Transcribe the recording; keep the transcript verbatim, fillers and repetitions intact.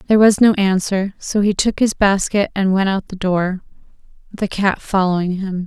There was no answer, so he took his basket and went out the door, the cat following him.